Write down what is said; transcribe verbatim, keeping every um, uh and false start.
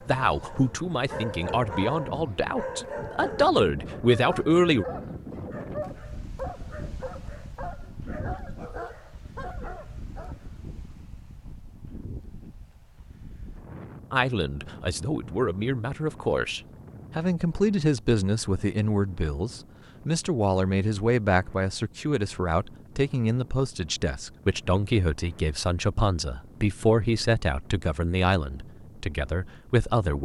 Thou, who to my thinking art beyond all doubt, a dullard without early... island, as though it were a mere matter of course. Having completed his business with the inward bills, Mister Waller made his way back by a circuitous route, taking in the postage desk, which Don Quixote gave Sancho Panza before he set out to govern the island, together with other